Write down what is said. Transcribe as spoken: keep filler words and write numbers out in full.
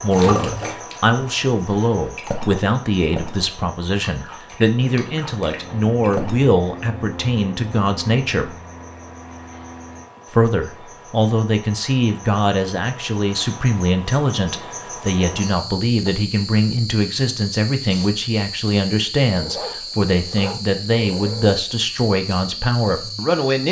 Moreover, I will show below, without the aid of this proposition, that neither intellect nor will appertain to God's nature. Further, although they conceive God as actually supremely intelligent, they yet do not believe that he can bring into existence everything which he actually understands, for they think that they would thus destroy God's power. Runaway